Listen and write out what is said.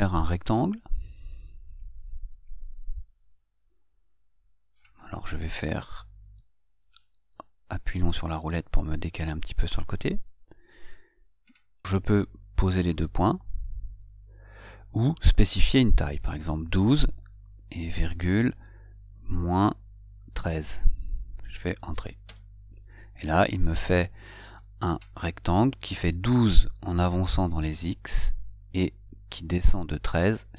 faire un rectangle. Alors je vais faire appuyons sur la roulette pour me décaler un petit peu sur le côté. Je peux poser les 2 points ou spécifier une taille, par exemple 12 et virgule moins 13. Je fais entrer. Et là, il me fait un rectangle qui fait 12 en avançant dans les X et qui descend de 13